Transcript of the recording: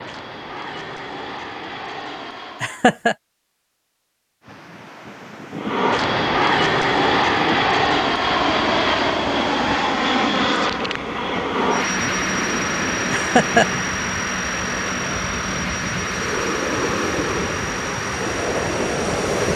(no speech)